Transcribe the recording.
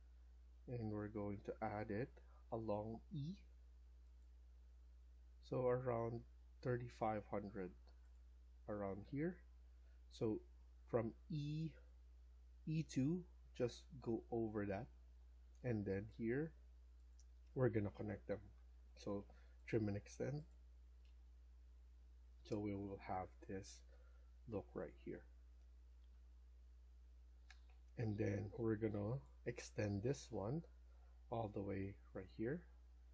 and we're going to add it along E, so around 3,500 around here. So from E2, just go over that, and then here we're gonna connect them. So trim and extend, so we will have this look right here, and then we're gonna extend this one all the way right here,